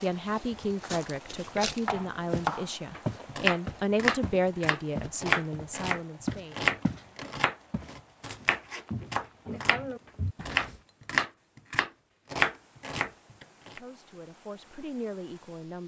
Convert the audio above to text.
the unhappy King Frederick took refuge in the island of Ischia, and, unable to bear the idea of seeking an asylum in Spain, opposed to it a force pretty nearly equal in numbers.